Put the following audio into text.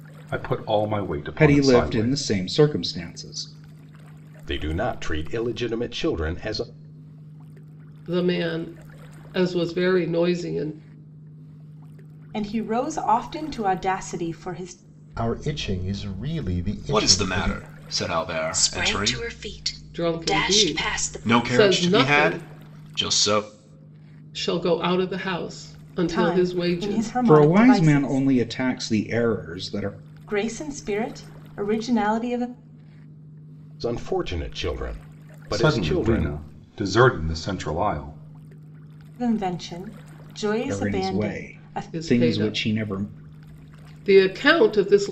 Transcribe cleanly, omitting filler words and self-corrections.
I put all my weight upon it. Had he lived in the same circumstances? They do not treat illegitimate children as a... The man, as was very noisy and he rose often to audacity for his... Our itching is really the itching... What is the matter? Said Albert, sprang to her feet, drunk dashed past the... No carriage to be had? Just so. Shall go out of the house until his wages... For a wise man only attacks the errors that are... Grace and spirit, originality of... It's unfortunate children, but suddenly, as children... Luna, deserted in the central aisle. Invention, joyous abandon... Way, things which he never... The account of this